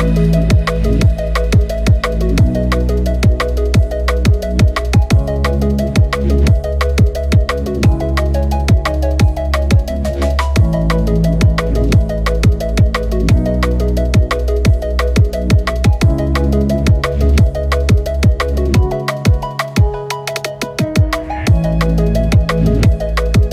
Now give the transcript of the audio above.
(no speech)